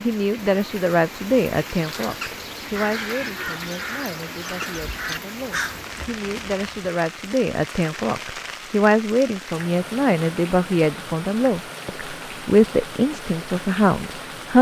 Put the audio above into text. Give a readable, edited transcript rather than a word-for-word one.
He knew that I should arrive today at 10 o'clock. He was waiting for me at 9 and did not hear the phone. He knew that I should arrive today at 10 o'clock. He was waiting for me at 9 at the Barrière de Fontainebleau. With the instinct of a hound,